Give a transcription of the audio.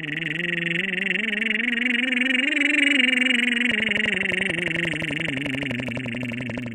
(no speech)